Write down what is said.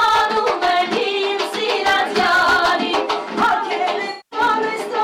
(no speech)